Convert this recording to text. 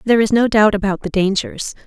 There is no doubt about the dangers.